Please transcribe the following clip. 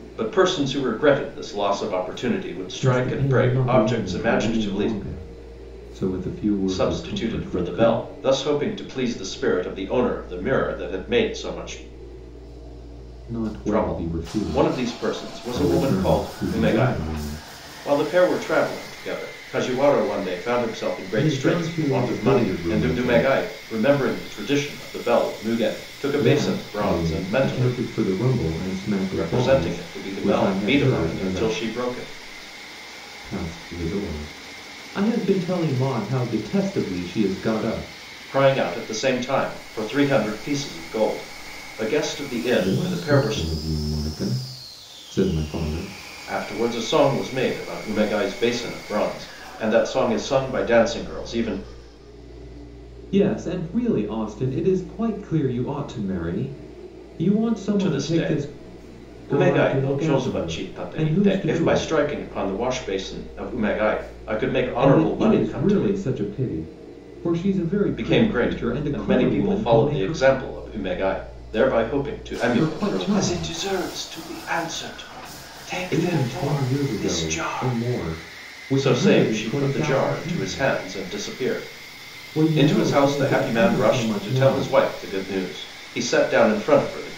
But persons who regretted this loss of opportunity would strike and break objects imaginatively substituted for the bell, thus hoping to please the spirit of the owner of the mirror that had made so much trouble. One of these persons was a woman called Umegai. While the pair were traveling together, Kajiwara one day found himself in great straits for want of money, and Umegai, remembering the tradition of the bell of Mugen, took a basin of bronze and mentally, representing it to be the bell, beat upon it until she broke it. I have been telling Maud how detestably she has got up, crying out at the same time for 300 pieces of gold. A guest of the inn where the pair were said my father. Afterwards a song was made about Umegai's basin of bronze, and that song is sung by dancing girls even. Yes, and really, Austin, it is quite clear you ought to marry. You want someone to take this... Umegai no Chozuba Chitate, that if by striking upon the wash basin of Umegai, I could make honorable money come to me. It is really such a pity, for she's a very became great, and many people followed the example of Umegai, thereby hoping to emulate her. As it deserves to be answered, take therefore this jar. So saying, she put the jar into his hands and disappeared. Into his house the happy man rushed to tell his wife the good news. He sat down in front of her the